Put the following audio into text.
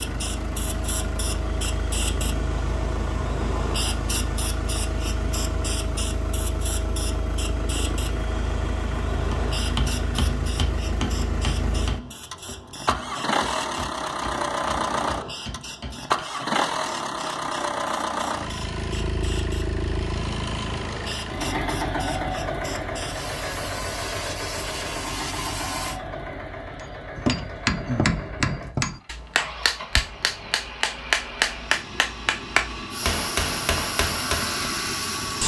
(no speech)